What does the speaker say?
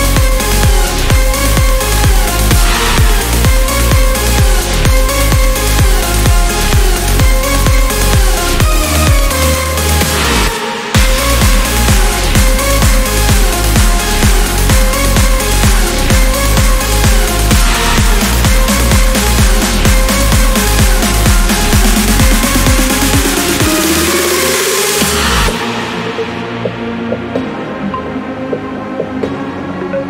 (no speech)